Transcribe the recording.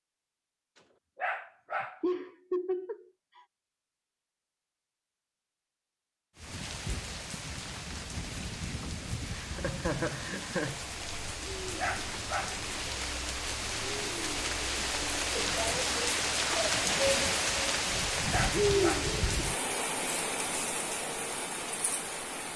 (no speech)